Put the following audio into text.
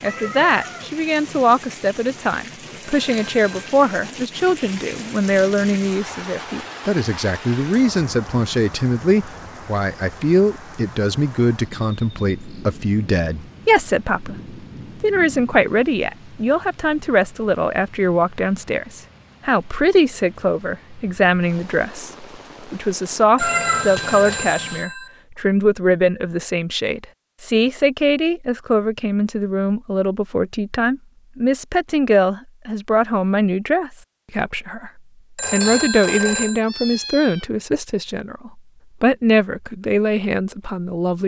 After that, she began to walk a step at a time, pushing a chair before her, as children do when they are learning the use of their feet. That is exactly the reason, said Planchet timidly, why I feel it does me good to contemplate a few dead. Yes, said Papa. Dinner isn't quite ready yet. You'll have time to rest a little after your walk downstairs. How pretty, said Clover, examining the dress, which was a soft, dove-colored cashmere, trimmed with ribbon of the same shade. See, said Katy, as Clover came into the room a little before tea time. Miss Pettingill has brought home my new dress to capture her. And Rhodope even came down from his throne to assist his general. But never could they lay hands upon the lovely